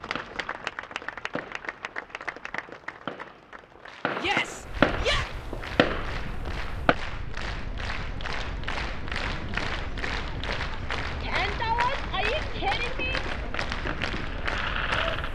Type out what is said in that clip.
Yes! Yeah! $10? Are you kidding me?